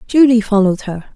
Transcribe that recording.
Julie followed her.